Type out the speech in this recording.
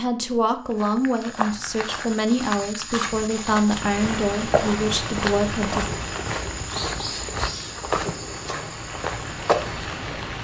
had to walk a long way and to search for many hours before they found the iron door through which the dwarf had